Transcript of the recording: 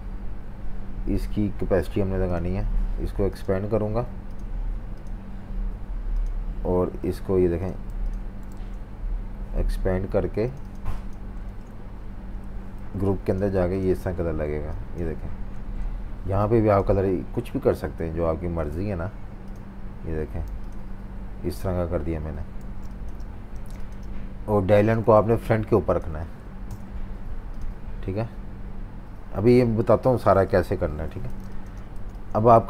इसकी कैपेसिटी हमने लगानी है। इसको एक्सपेंड करूँगा और इसको ये देखें एक्सपेंड करके ग्रुप के अंदर जाके ये इस तरह कलर लगेगा। ये देखें यहाँ पे भी आप कलर कुछ भी कर सकते हैं जो आपकी मर्ज़ी है ना। ये देखें इस तरह का कर दिया मैंने। और डायलैंड को आपने फ्रंट के ऊपर रखना है, ठीक है। अभी ये बताता हूँ सारा कैसे करना है, ठीक है। अब आप